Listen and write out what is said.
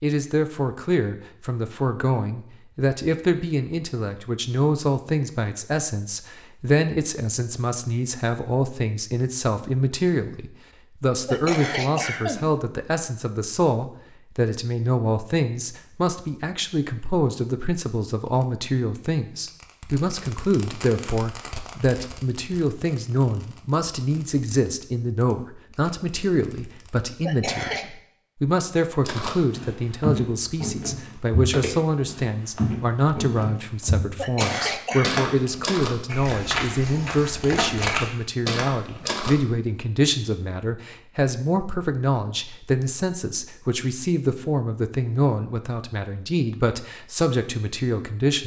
It is therefore clear from the foregoing, that if there be an intellect which knows all things by its essence, then its essence must needs have all things in itself immaterially. Thus the early philosophers held that the essence of the soul, that it may know all things, must be actually composed of the principles of all material things. We must conclude, therefore, that material things known must needs exist in the knower, not materially, but immaterially. We must therefore conclude that the intelligible species, by which our soul understands, are not derived from separate forms. Wherefore it is clear that knowledge is in inverse ratio of materiality, viz. in conditions of matter, has more perfect knowledge than the senses, which receive the form of the thing known without matter indeed, but subject to material conditions.